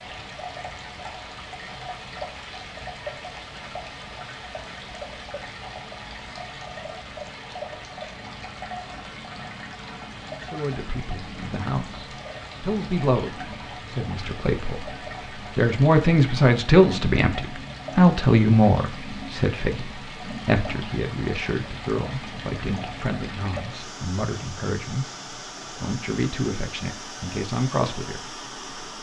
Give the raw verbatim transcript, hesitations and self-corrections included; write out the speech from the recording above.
So are the people of the house. Tills below, said Mister Claypole. There's more things besides tills to be emptied. I'll tell you more, said Fagin, after he had reassured the girl by dint of friendly nods and muttered encouragement. Don't you be too affectionate, in case I'm cross with you.